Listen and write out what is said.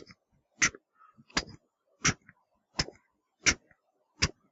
(no speech)